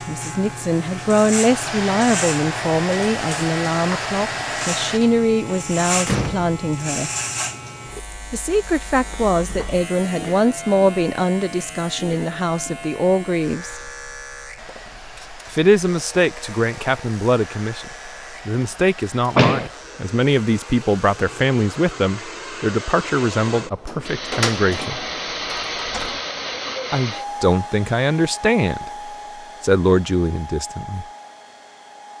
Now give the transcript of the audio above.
Mrs. Nixon had grown less reliable than formerly as an alarm clock. Machinery was now supplanting her. The secret fact was that Edwin had once more been under discussion in the house of the Orgreaves. If it is a mistake to grant Captain Blood a commission, the mistake is not mine. As many of these people brought their families with them, their departure resembled a perfect emigration. I don't think I understand, said Lord Julian distantly.